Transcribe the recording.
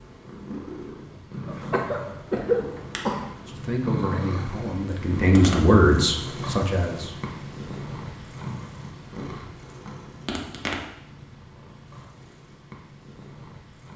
Think over any poem that contains the words, such as